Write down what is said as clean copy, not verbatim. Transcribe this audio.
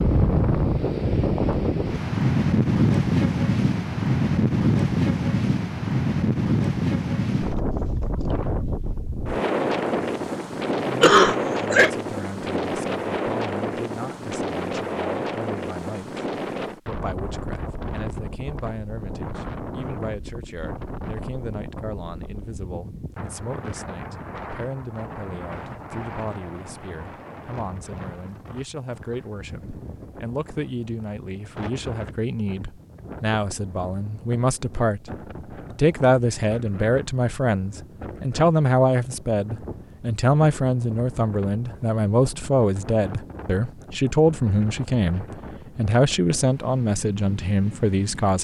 Came by an hermitage, even by a churchyard, there came the knight Garlon, invisible, and smote this knight, Perrin de Montpelliard, through the body with a spear. Come on, said Merlin, ye shall have great worship, and look that ye do knightly, for ye shall have great need. Now, said Balin, we must depart. Take thou this head, and bear it to my friends, and tell them how I have sped, and tell my friends in Northumberland that my most foe is dead. She told from whom she came, and how she was sent on message unto him for these causes.